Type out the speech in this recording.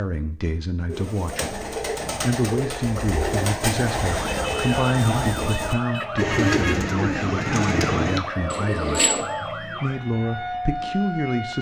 days and nights of watching, and the wasting grief that had possessed her, combined with the profound depression that marked her return to reaction items, made Laura peculiarly